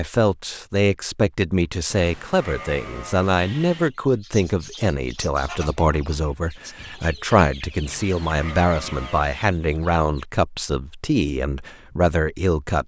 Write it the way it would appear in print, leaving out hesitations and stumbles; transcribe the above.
I felt they expected me to say clever things, and I never could think of any till after the party was over. I tried to conceal my embarrassment by handing round cups of tea and rather ill-cut